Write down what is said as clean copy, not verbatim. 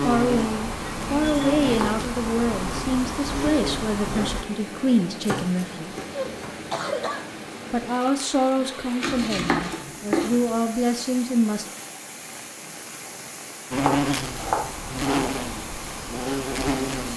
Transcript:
Far away and out of the world seems this place where the persecuted queen's taken refuge. But our sorrows come from heaven, as do our blessings and must.